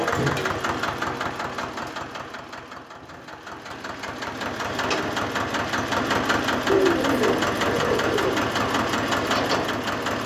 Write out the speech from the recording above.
(no speech)